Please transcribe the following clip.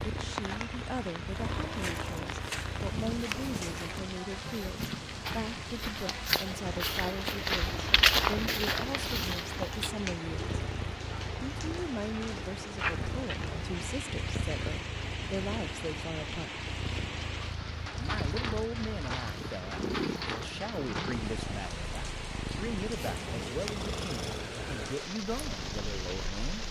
but she the other for the happier choice that mown the breezes of her native fields, back with the brook until the flowers rejoice, then through all sweetness that December yields. "You do remind me of verses of a poet, 2 sisters," said Earth, "their lives lay far apart." "My little old man and I, Bella, shall we bring this matter about? Bring it about as well as you can, and get you going, little old man."